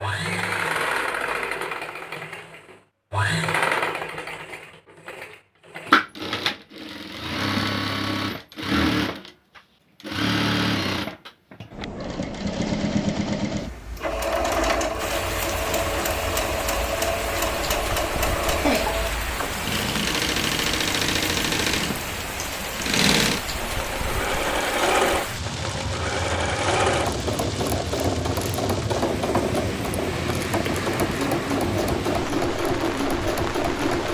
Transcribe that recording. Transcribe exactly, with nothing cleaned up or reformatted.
(no speech)